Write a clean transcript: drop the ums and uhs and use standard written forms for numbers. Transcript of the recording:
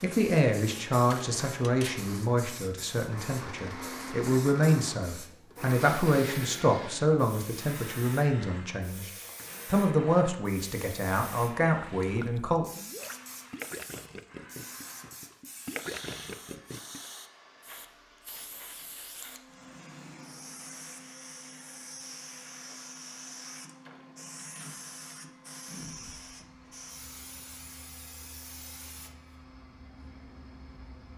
If the air is charged to saturation with moisture at a certain temperature, it will remain so, and evaporation stops so long as the temperature remains unchanged. Some of the worst weeds to get out are goutweed and colza.